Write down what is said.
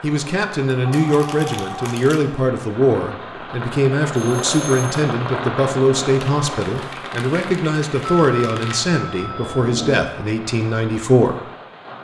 He was captain in a New York regiment in the early part of the war and became afterwards superintendent of the Buffalo State Hospital and a recognized authority on insanity before his death in 1894.